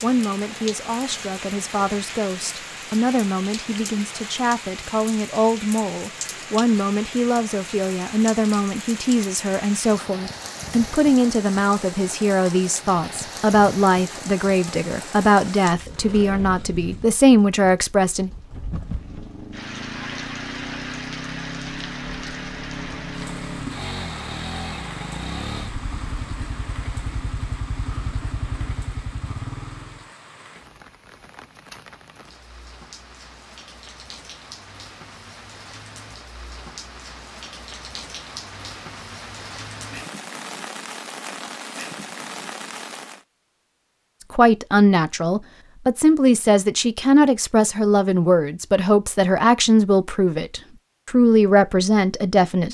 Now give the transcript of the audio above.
One moment he is awestruck at his father's ghost. Another moment he begins to chaff it, calling it old mole. One moment he loves Ophelia, another moment he teases her, and so forth. And putting into the mouth of his hero these thoughts, about life, the gravedigger, about death, to be or not to be, the same which are expressed in quite unnatural, but simply says that she cannot express her love in words, but hopes that her actions will prove it, truly represent a definite